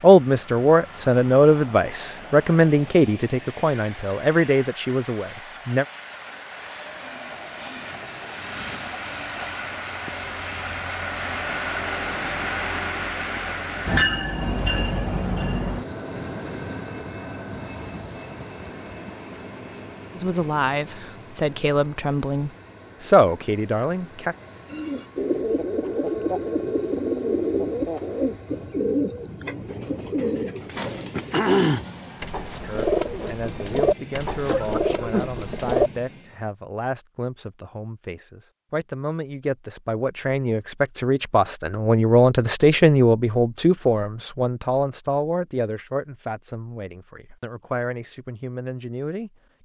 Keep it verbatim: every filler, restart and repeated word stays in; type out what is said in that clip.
Old Mister Worrett sent a note of advice, recommending Katie to take a quinine pill every day that she was away. Never was alive, said Caleb, trembling. So, Katie darling, cat... and as the wheels began to revolve, she went out on the side deck to have a last glimpse of the home faces. Write the moment you get this by what train you expect to reach Boston. When you roll into the station, you will behold two forms, one tall and stalwart, the other short and fatsome, waiting for you. Doesn't require any superhuman ingenuity.